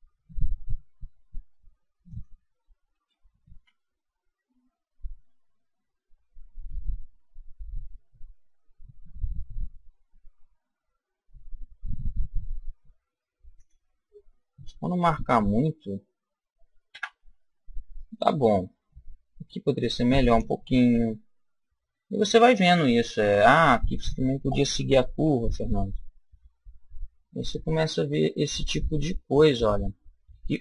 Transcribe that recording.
Quando marcar muito, tá bom. Aqui poderia ser melhor um pouquinho. E você vai vendo isso. Aqui você também podia seguir a curva, Fernando. Aí você começa a ver esse tipo de coisa, olha.